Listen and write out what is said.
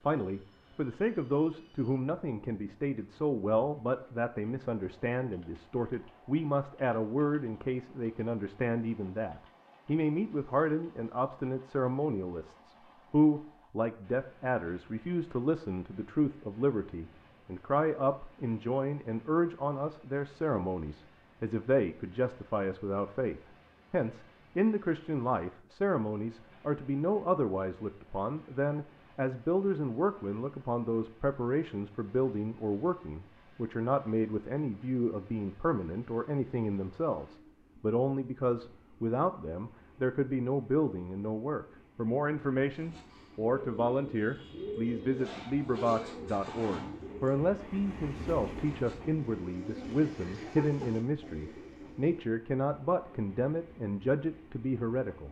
Finally, for the sake of those to whom nothing can be stated so well but that they misunderstand and distort it, we must add a word in case they can understand even that. He may meet with hardened and obstinate ceremonialists, who, like deaf adders, refuse to listen to the truth of liberty, and cry up, enjoin, and urge on us their ceremonies, as if they could justify us without faith. Hence, in the Christian life, ceremonies are to be no otherwise looked upon than as builders and workmen look upon those preparations for building or working, which are not made with any view of being permanent or anything in themselves, but only because without them there could be no building and no work. For more information, or to volunteer, please visit LibriVox.org. For unless He Himself teach us inwardly this wisdom hidden in a mystery, nature cannot but condemn it and judge it to be heretical.